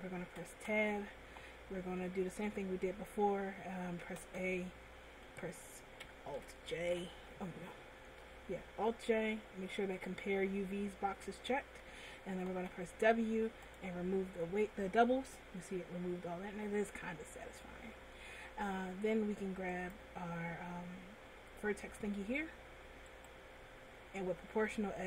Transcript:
We're going to press tab. We're going to do the same thing we did before. Press A, press Alt J. Oh no. Yeah, Alt J. Make sure that compare UVs box is checked. And then we're going to press W and remove the doubles. You see it removed all that, and it is kind of satisfying. Then we can grab our vertex thingy here, and with proportional